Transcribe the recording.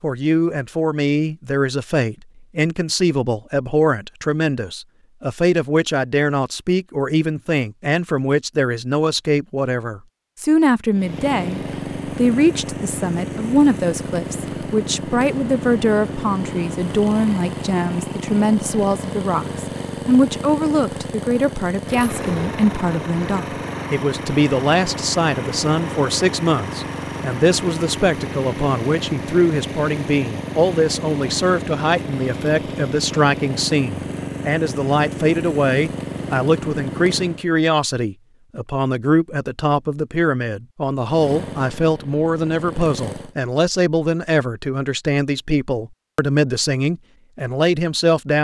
For you and for me there is a fate, inconceivable, abhorrent, tremendous, a fate of which I dare not speak or even think, and from which there is no escape whatever." Soon after midday, they reached the summit of one of those cliffs, which, bright with the verdure of palm trees, adorn like gems the tremendous walls of the rocks, and which overlooked the greater part of Gascony and part of Languedoc. It was to be the last sight of the sun for 6 months, and this was the spectacle upon which he threw his parting beam. All this only served to heighten the effect of this striking scene, and as the light faded away, I looked with increasing curiosity upon the group at the top of the pyramid. On the whole, I felt more than ever puzzled, and less able than ever to understand these people, amid the singing, and laid himself down